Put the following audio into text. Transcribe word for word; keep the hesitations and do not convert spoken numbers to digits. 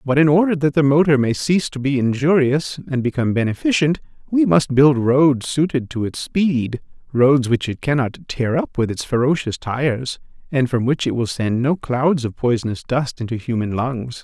But in order that the motor may cease to be injurious and become beneficent, we must build roads suited to its speed, roads which it cannot tear up with its ferocious tires, and from which it will send no clouds of poisonous dust into human lungs.